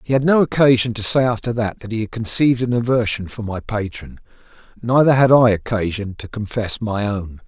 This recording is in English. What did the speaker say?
He had no occasion to say after that he had conceived an aversion for my patron. Neither had I occasion to confess my own.